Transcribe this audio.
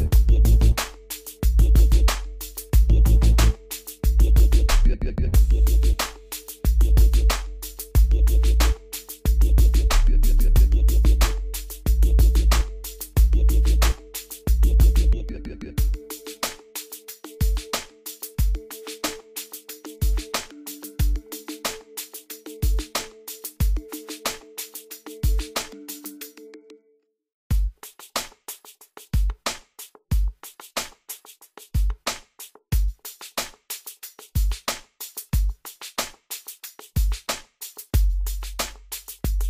(no speech)